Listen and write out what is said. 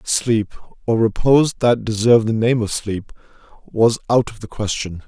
Sleep, or repose that deserved the name of sleep, was out of the question.